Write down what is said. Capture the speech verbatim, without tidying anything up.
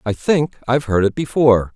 I think I've heard it before.